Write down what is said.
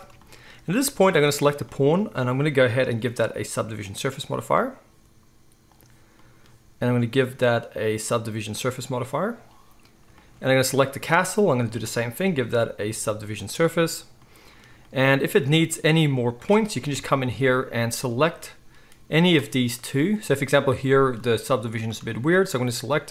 And at this point, I'm going to select a pawn, and I'm going to go ahead and give that a subdivision surface modifier. And I'm going to give that a subdivision surface modifier. And I'm going to select the castle. I'm going to do the same thing, give that a subdivision surface. And if it needs any more points, you can just come in here and select any of these two. So for example, here the subdivision is a bit weird, so I'm going to select